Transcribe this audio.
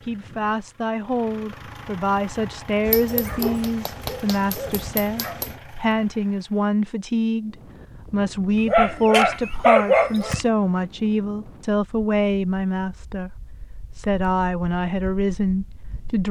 Keep fast thy hold, for by such stairs as these, the master said, panting as one fatigued, must we perforce depart from so much evil. Self away, my master, said I when I had arisen,